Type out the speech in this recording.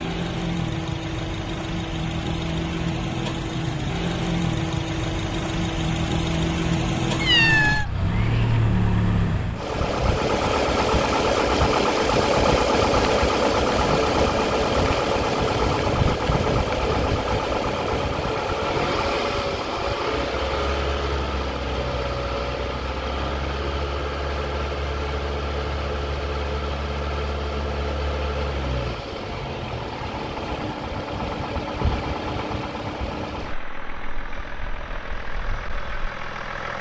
(no speech)